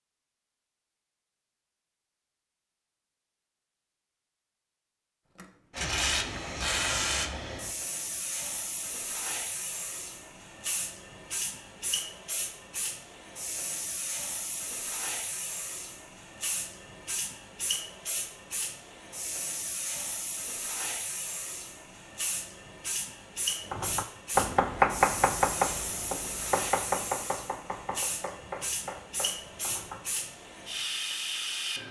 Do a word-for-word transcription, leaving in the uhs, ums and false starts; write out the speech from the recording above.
(no speech)